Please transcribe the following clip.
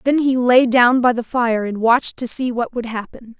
Then he lay down by the fire and watched to see what would happen.